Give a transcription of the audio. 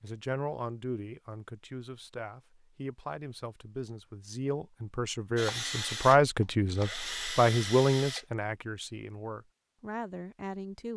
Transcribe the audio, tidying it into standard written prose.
As a general on duty on Kutuzov's staff, he applied himself to business with zeal and perseverance and surprised Kutuzov by his willingness and accuracy in work, rather adding to